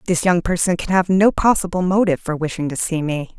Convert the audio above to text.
This young person can have no possible motive for wishing to see me.